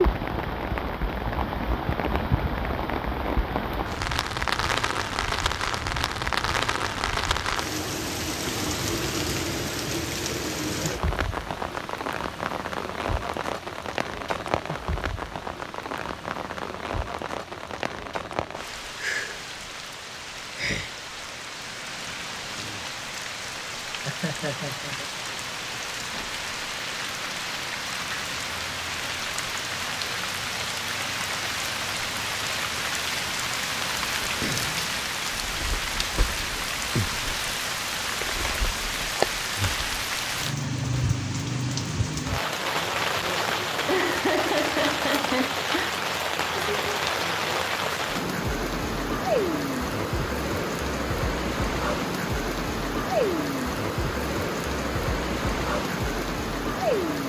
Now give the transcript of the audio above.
(no speech)